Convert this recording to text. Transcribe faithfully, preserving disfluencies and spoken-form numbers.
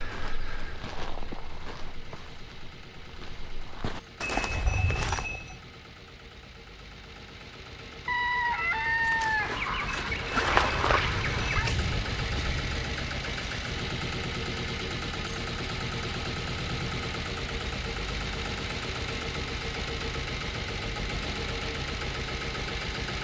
(no speech)